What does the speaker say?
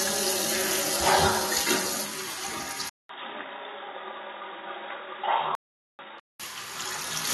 (no speech)